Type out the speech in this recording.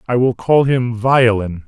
I will call him Violin.